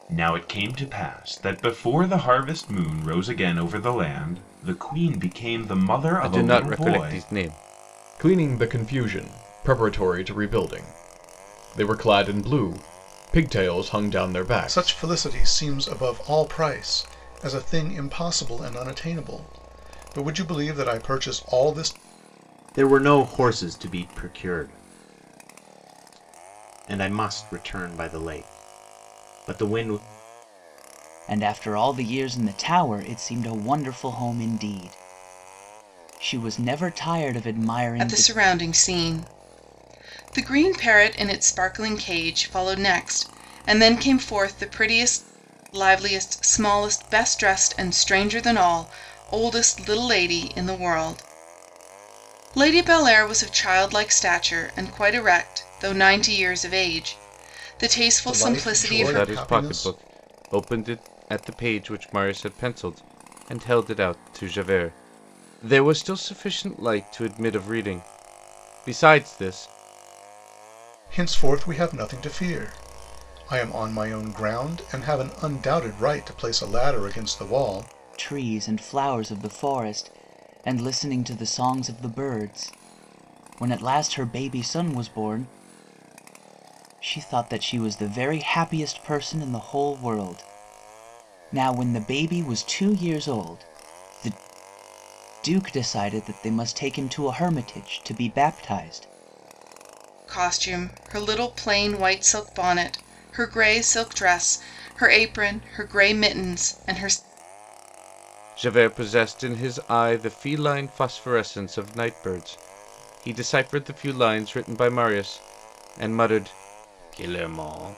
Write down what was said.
Now it came to pass that before the harvest moon rose again over the land, the queen became the mother of a little boy. I do not recollect his name. Cleaning the confusion, preparatory to rebuilding. They were clad in blue. Pigtails hung down their backs. Such felicity seems above all price, as a thing impossible and unattainable. But would you believe that I purchased all this? There were no horses to be procured, and I must return by the lake. But the wind... And after all the years in the tower, it seemed a wonderful home indeed. She was never tired of admiring the surrounding scene. The green parrot in its sparkling cage followed next, and then came forth the prettiest, liveliest, smallest, best dressed, and stranger than all, oldest little lady in the world. Lady Belair was of childlike stature and quite erect, though 90 years of age. The tasteful simplicity of her his pocketbook, opened it at the page which Marius had penciled, and held it out to Javert. There was still sufficient light to admit of reading. Besides this, henceforth we have nothing to fear. I am on my own ground, and have an undoubted right to place a ladder against the wall. Trees and flowers of the forest, and listening to the songs of the birds. When at last her baby son was born, she thought that she was the very happiest person in the whole world. Now, when the baby was 2 years old, the Duke decided that they must take him to a hermitage to be baptized. Costume, her little plain white silk bonnet, her gray silk dress, her apron, her gray mittens, and her... Javert possessed in his eye the feline phosphorescence of night-birds. He deciphered the few lines written by Marius, and muttered, Guillermo.